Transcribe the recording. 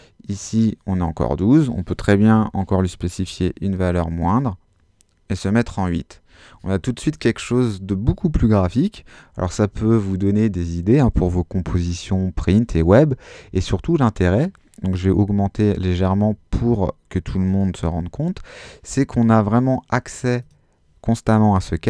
Ici, on a encore 12. On peut très bien encore lui spécifier une valeur moindre et se mettre en 8. On a tout de suite quelque chose de beaucoup plus graphique. Alors ça peut vous donner des idées pour vos compositions print et web. Et surtout l'intérêt, donc je vais augmenter légèrement pour que tout le monde se rende compte, c'est qu'on a vraiment accès constamment à ce cadre.